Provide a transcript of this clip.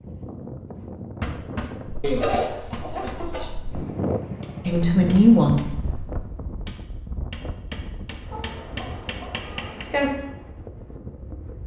Into a new one. Let's go.